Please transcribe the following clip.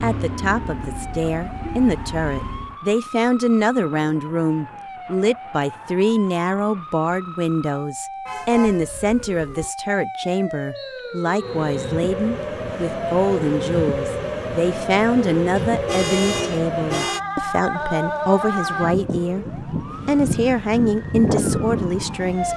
At the top of the stair, in the turret, they found another round room, lit by 3 narrow barred windows, and in the center of this turret chamber, likewise laden with gold and jewels, they found another ebony table, a fountain pen over his right ear, and his hair hanging in disorderly strings